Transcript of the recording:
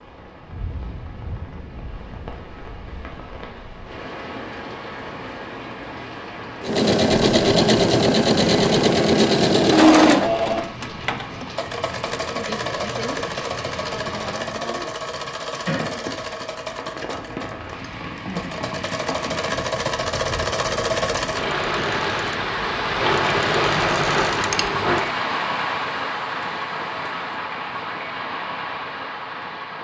(no speech)